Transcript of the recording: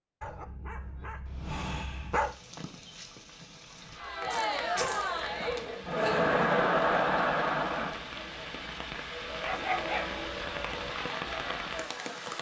(no speech)